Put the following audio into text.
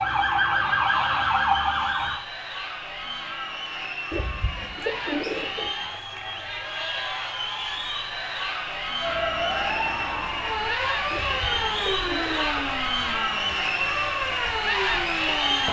(no speech)